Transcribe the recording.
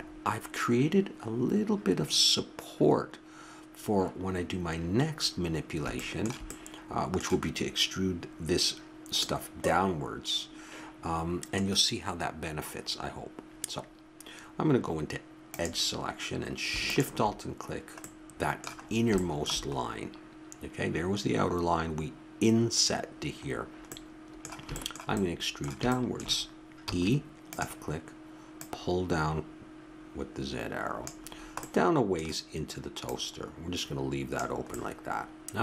I've created a little bit of support for when I do my next manipulation, which will be to extrude this stuff downwards. And you'll see how that benefits, I hope. So I'm going to go into edge selection and Shift Alt and click that innermost line. Okay, there was the outer line we inset to here. I'm going to extrude downwards. E, left click, pull down with the Z arrow, down a ways into the toaster. We're just going to leave that open like that. Now